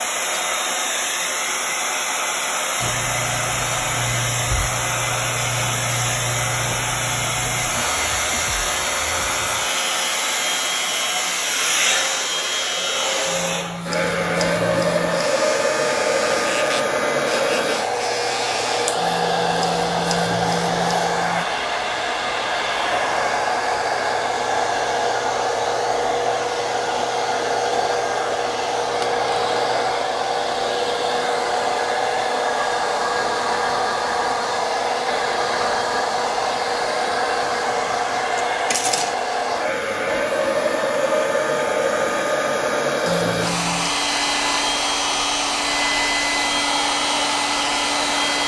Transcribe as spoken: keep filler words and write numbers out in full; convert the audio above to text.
(no speech)